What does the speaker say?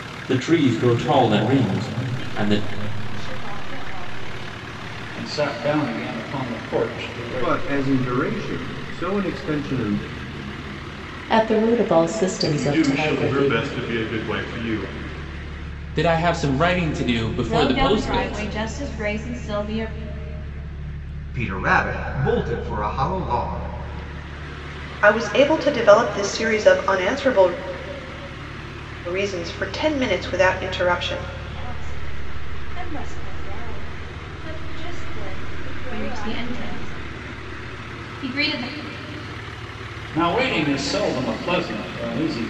The trees grow tall in rings, and sat down again upon the porch. But as in duration, so in extension of... At the root of all systems of telegraphy. She'll do her best to be a good wife for you. Did I have some writing to do before the post driveway just as Grace and Sylvia... Peter Rabbit bolted for a hollow log. I was able to develop this series of unanswerable reasons for 10 minutes without interruption. We reached the entrance. He greeted them. Now waiting is seldom a pleasant or an easy